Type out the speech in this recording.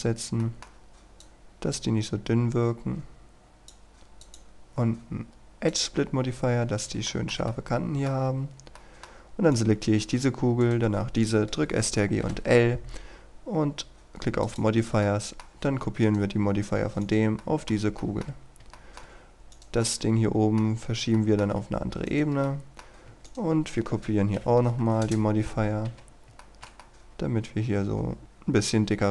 setzen, dass die nicht so dünn wirken. Und ein Edge Split Modifier, dass die schön scharfe Kanten hier haben. Und dann selektiere ich diese Kugel, danach diese, drücke STRG und L und klicke auf Modifiers. Dann kopieren wir die Modifier von dem auf diese Kugel. Das Ding hier oben verschieben wir dann auf eine andere Ebene. Und wir kopieren hier auch nochmal die Modifier, damit wir hier so ein bisschen dicker